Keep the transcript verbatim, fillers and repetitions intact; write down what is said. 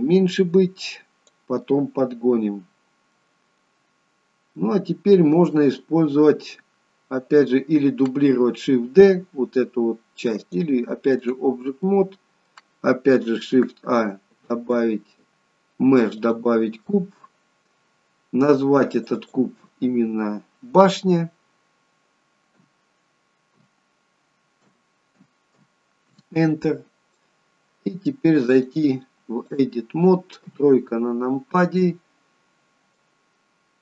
меньше быть, потом подгоним. Ну а теперь можно использовать, опять же, или дублировать Shift-D, вот эту вот часть, или опять же Object Mode, опять же Shift-A, добавить Mesh, добавить куб, назвать этот куб именно башня. Enter. И теперь зайти в Edit Mode, тройка на нампаде.